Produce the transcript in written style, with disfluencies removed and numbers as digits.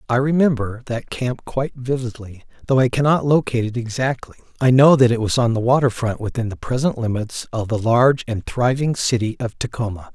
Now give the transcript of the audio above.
I remember that camp quite vividly, though I cannot locate it exactly. I know that it was on the waterfront within the present limits of the large and thriving city of Tacoma.